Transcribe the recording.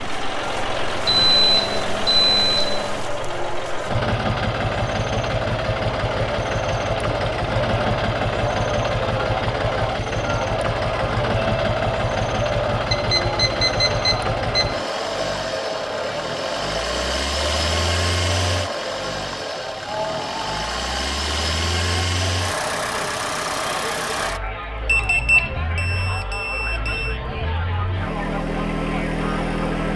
(no speech)